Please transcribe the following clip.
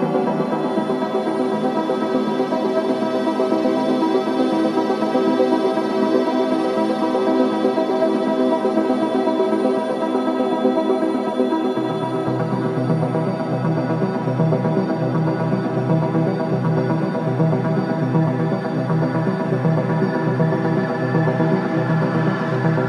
(no speech)